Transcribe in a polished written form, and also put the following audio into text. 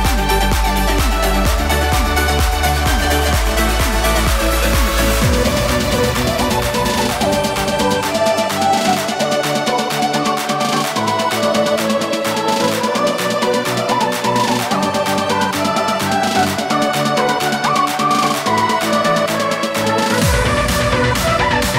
(no speech)